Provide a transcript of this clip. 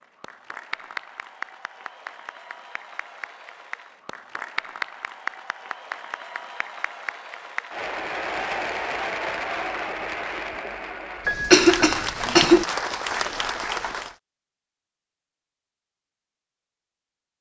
(no speech)